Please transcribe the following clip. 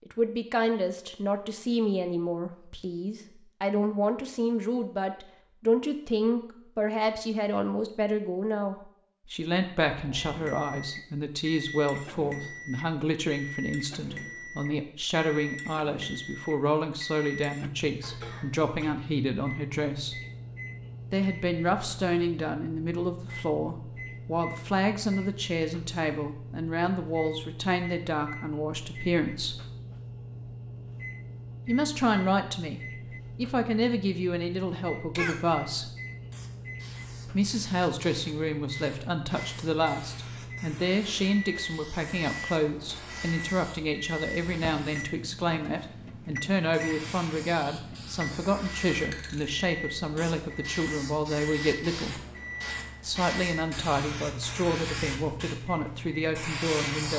It would be kindest not to see me any more, please. I don't want to seem rude, but don't you think perhaps you had almost better go now?" She leant back and shut her eyes, and the tears welled forth and hung glittering for an instant on the shadowing eyelashes before rolling slowly down her cheeks and dropping unheeded on her dress. There had been rough stoning done in the middle of the floor, while the flags under the chairs and table and round the walls retained their dark unwashed appearance. "You must try and write to me, if I can ever give you any little help or good advice." Mrs. Hale's dressing room was left untouched to the last, and there she and Dixon were packing up clothes and interrupting each other every now and then to exclaim at, and turn over with fond regard, some forgotten treasure in the shape of some relic of the children while they were yet little, sightly and untidy by the straw that had been wafted upon it through the open door and window.